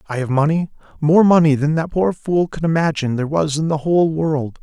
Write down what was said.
I have money, more money than that poor fool could imagine there was in the whole world.